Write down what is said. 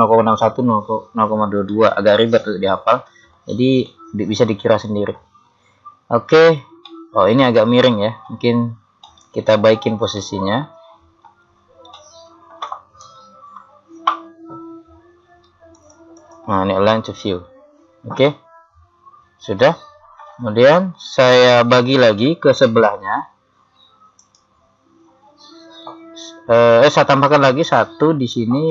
0,61 0,22 agak ribet untuk dihafal, jadi bisa dikira sendiri. Oke. Oh, ini agak miring ya, mungkin kita baikin posisinya. Nah, ini align to view. Oke. Sudah. Kemudian saya bagi lagi ke sebelahnya. Saya tambahkan lagi 1 di sini.